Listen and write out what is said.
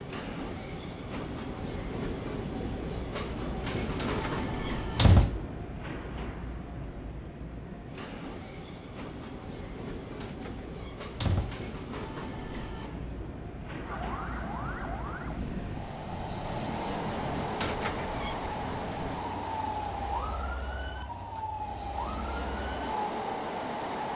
(no speech)